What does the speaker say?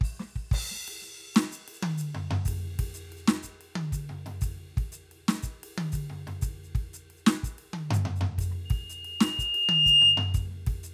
(no speech)